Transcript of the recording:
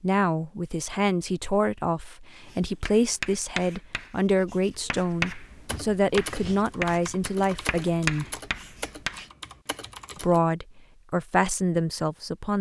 Now, with his hands he tore it off, and he placed this head under a great stone, so that it could not rise into life again. Broad, or fastened themselves upon